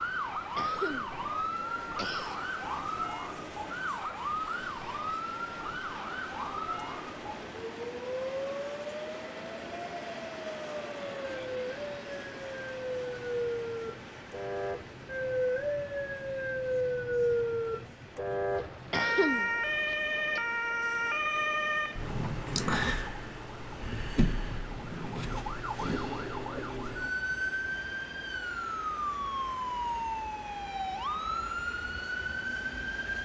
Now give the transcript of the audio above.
(no speech)